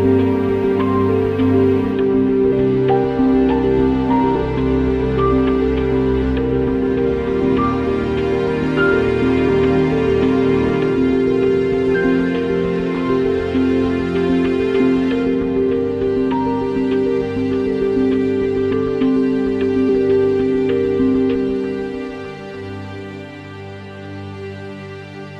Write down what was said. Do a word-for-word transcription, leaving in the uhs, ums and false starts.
(no speech)